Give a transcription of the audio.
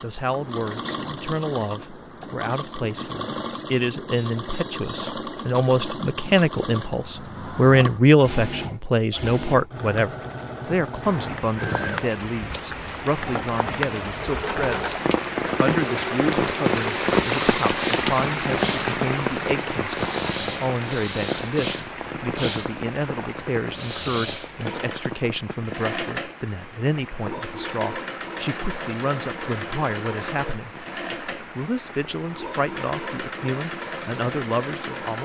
Those hallowed words, eternal love, were out of place here. It is an impetuous, an almost mechanical impulse, wherein real affection plays no part whatever. They are clumsy bundles of dead leaves, roughly drawn together with silk threads. Under this weird covering is a pouch of fine tissue containing the egg casket, all in very bad condition, because of the inevitable tears incurred in its extrication from the brushwood. The gnat, at any point with the straw, she quickly runs up to inquire what is happening. Will this vigilance frighten off the Ichneumon and other lovers of